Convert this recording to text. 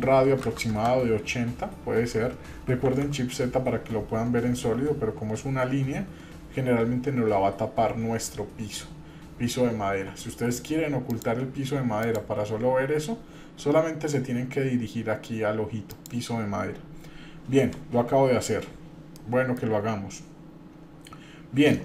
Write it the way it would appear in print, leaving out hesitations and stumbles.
radio aproximado de 80, puede ser. Recuerden chipset para que lo puedan ver en sólido, pero como es una línea, generalmente nos la va a tapar nuestro piso de madera. Si ustedes quieren ocultar el piso de madera para solo ver eso, solamente se tienen que dirigir aquí al ojito, piso de madera. Bien, lo acabo de hacer. Bueno que lo hagamos. Bien,